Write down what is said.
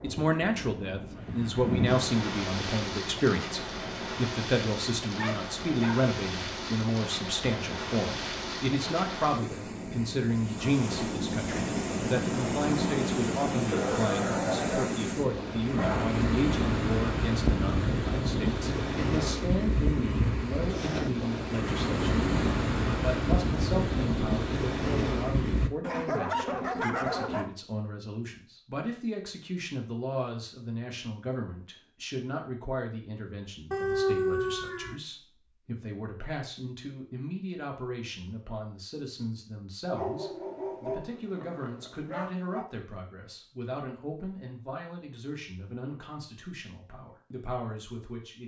It's more natural death is what we now seem to be on the point of experiencing, if the federal system be not speedily renovated in a more substantial form. It is not probable, considering the genius of this country, that the complying states would often be inclined to support the authority of the Union while engaging in war against the non-complying states. It will stand in need of no intermediate legislation, but must itself be empowered to authority on the aforenamed magistrate to execute its own resolutions. But if the execution of the laws of the national government should not require the intervention of the state legislatures, if they were to pass into immediate operation upon the citizens themselves, the particular governments could not interrupt their progress without an open and violent exertion of an unconstitutional power. The powers with which it